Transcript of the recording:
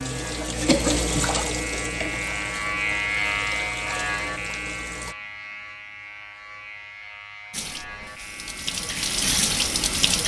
(no speech)